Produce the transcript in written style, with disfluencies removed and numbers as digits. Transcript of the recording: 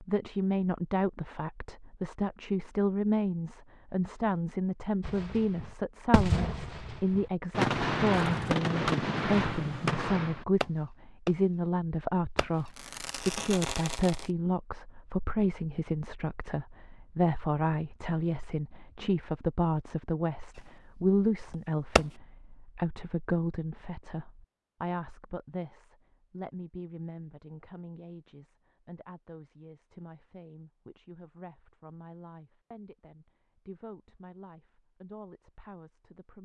That you may not doubt the fact, the statue still remains, and stands in the temple of Venus at Salamis, in the exact form of the lady Persephone, the son of Gwyddno, is in the land of Artro, secured by 13 locks for praising his instructor. Therefore I, Taliesin, chief of the bards of the west, will loosen Elphin out of a golden fetter. I ask but this, let me be remembered in coming ages, and add those years to my fame which you have reft from my life. Spend it then, devote my life and all its powers to the